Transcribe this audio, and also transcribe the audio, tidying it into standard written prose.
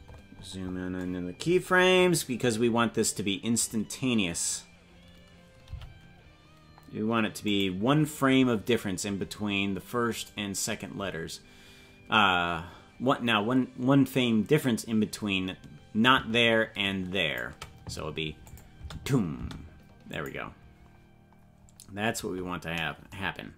Zoom in on the keyframes because we want this to be instantaneous. We want it to be 1 frame of difference in between the first and second letters. One frame difference in between not there and there. So it'll be toom. There we go. That's what we want to have happen.